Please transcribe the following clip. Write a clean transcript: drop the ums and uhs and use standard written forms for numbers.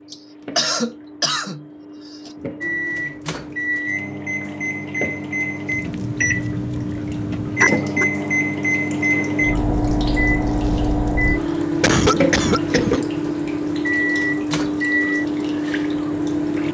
(no speech)